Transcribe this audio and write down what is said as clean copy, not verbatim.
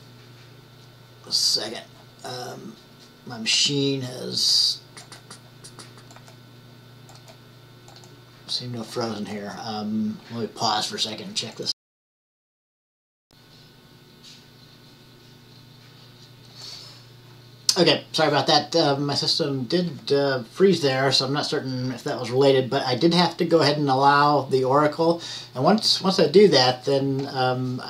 a second. My machine has seemed to have frozen here. Let me pause for a second and check this. Okay, sorry about that. My system did freeze there, so I'm not certain if that was related, but I did have to go ahead and allow the Oracle. And once I do that, then